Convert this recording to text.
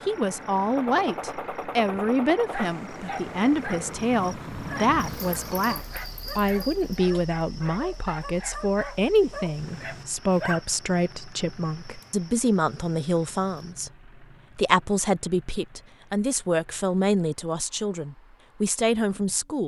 He was all white, every bit of him, but the end of his tail, that was black. "I wouldn't be without my pockets for anything," spoke up Striped Chipmunk. It was a busy month on the hill farms. The apples had to be picked, and this work fell mainly to us children. We stayed home from school